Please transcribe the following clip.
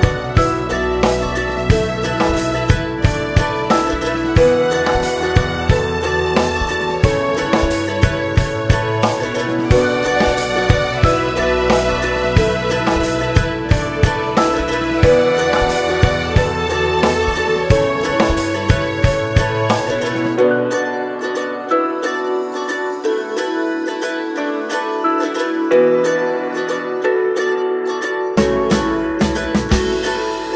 (no speech)